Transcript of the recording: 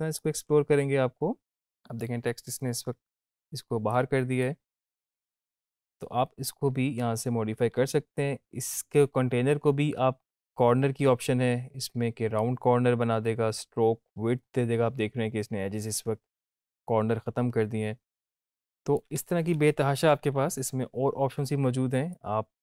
इतना इसको एक्सप्लोर करेंगे आपको। अब देखें टेक्स्ट इसने इस वक्त इसको बाहर कर दिया है, तो आप इसको भी यहाँ से मॉडिफाई कर सकते हैं। इसके कंटेनर को भी आप कॉर्नर की ऑप्शन है इसमें कि राउंड कॉर्नर बना देगा, स्ट्रोक विड्थ दे देगा। आप देख रहे हैं कि इसने एजेस इस वक्त कॉर्नर ख़त्म कर दिए हैं। तो इस तरह की बेतहाशा आपके पास इसमें और ऑप्शन ही मौजूद हैं। आप